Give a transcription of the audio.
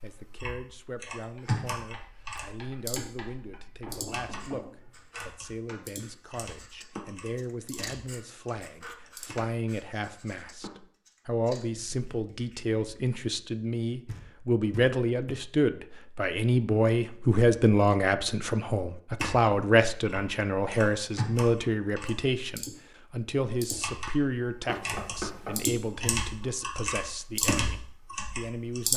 As the carriage swept round the corner, I leaned out of the window to take a last look at Sailor Ben's cottage, and there was the Admiral's flag, flying at half-mast. How all these simple details interested me will be readily understood by any boy who has been long absent from home. A cloud rested on General Harris's military reputation until his superior tactics enabled him to dispossess the enemy. The enemy was